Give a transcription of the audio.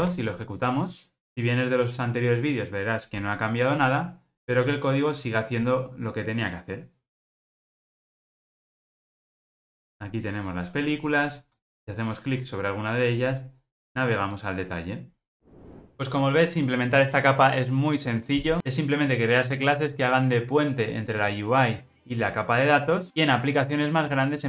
Si lo ejecutamos, si vienes de los anteriores vídeos verás que no ha cambiado nada, pero que el código sigue haciendo lo que tenía que hacer. Aquí tenemos las películas, si hacemos clic sobre alguna de ellas, navegamos al detalle. Pues como ves, implementar esta capa es muy sencillo, es simplemente crearse clases que hagan de puente entre la UI y la capa de datos, y en aplicaciones más grandes